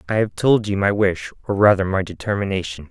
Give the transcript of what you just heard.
I have told you my wish, or rather my determination.